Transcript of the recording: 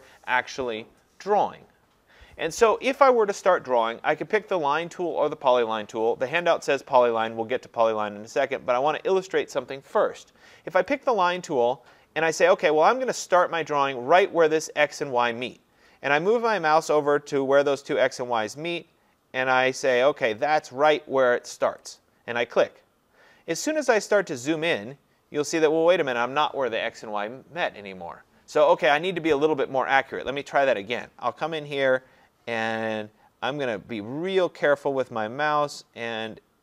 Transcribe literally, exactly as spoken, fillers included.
actually drawing. And so if I were to start drawing, I could pick the line tool or the polyline tool. The handout says polyline. We'll get to polyline in a second, but I want to illustrate something first. If I pick the line tool and I say, okay, well, I'm going to start my drawing right where this X and Y meet. And I move my mouse over to where those two X and Y's meet, and I say, okay, that's right where it starts. And I click. As soon as I start to zoom in, you'll see that, well, wait a minute, I'm not where the X and Y met anymore. So, okay, I need to be a little bit more accurate. Let me try that again. I'll come in here, and I'm going to be real careful with my mouse, and